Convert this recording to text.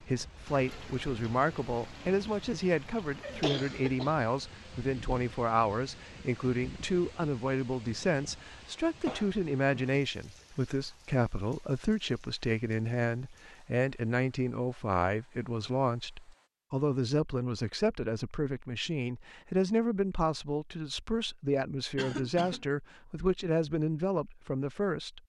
His flight, which was remarkable, inasmuch as he had covered 380 miles within 24 hours, including 2 unavoidable descents, struck the Teuton imagination. With this capital, a third ship was taken in hand, and in 1905 it was launched. Although the Zeppelin was accepted as a perfect machine, it has never been possible to disperse the atmosphere of disaster with which it has been enveloped from the first.